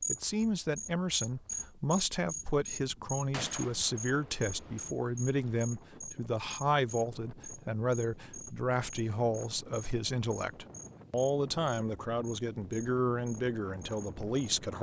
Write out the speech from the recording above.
It seems that Emerson must have put his cronies to a severe test before admitting them to the high-vaulted and rather draughty halls of his intellect. All the time the crowd was getting bigger and bigger until the police could